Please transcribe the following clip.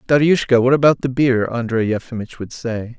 Daryushka, what about the beer? Andrei Yefimych would say.